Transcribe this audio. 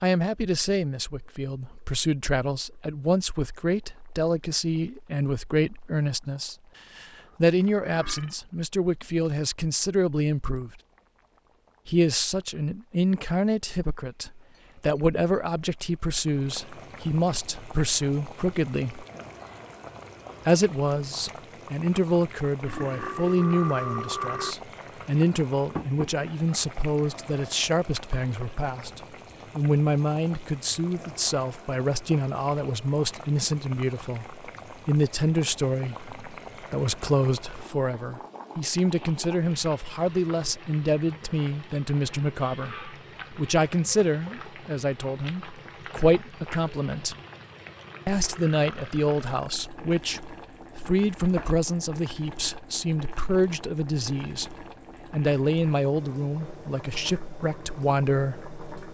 "I am happy to say, Miss Wickfield," pursued Traddles, at once with great delicacy and with great earnestness, "that in your absence Mr. Wickfield has considerably improved. He is such an incarnate hypocrite that whatever object he pursues he must pursue crookedly. As it was, an interval occurred before I fully knew my own distress, an interval in which I even supposed that its sharpest pangs were past, and when my mind could soothe itself by resting on all that was most innocent and beautiful, in the tender story that was closed forever. He seemed to consider himself hardly less indebted to me than to Mr. Micawber, which I consider, as I told him, quite a compliment. I passed the night at the old house, which, freed from the presence of the Heeps, seemed purged of a disease, and I lay in my old room like a shipwrecked wanderer,